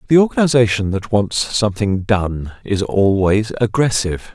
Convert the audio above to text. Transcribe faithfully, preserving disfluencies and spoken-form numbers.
The organisation that wants something done is always aggressive.